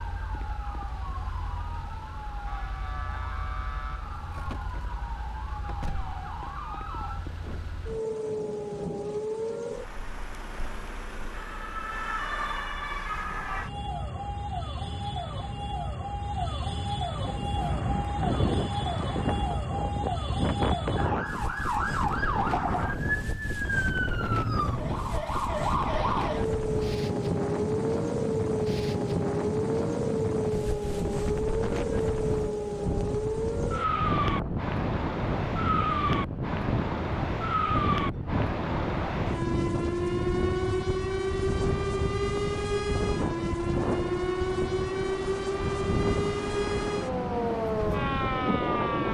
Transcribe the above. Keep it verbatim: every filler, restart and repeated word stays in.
(no speech)